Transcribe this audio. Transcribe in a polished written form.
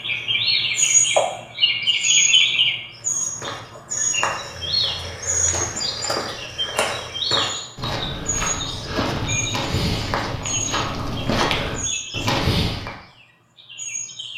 (no speech)